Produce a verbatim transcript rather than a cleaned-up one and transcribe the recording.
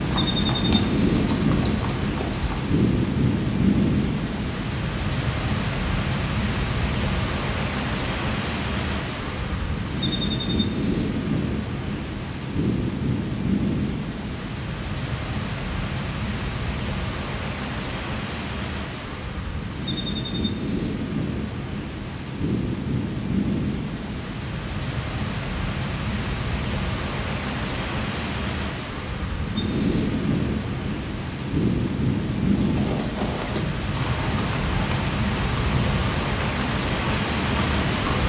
(no speech)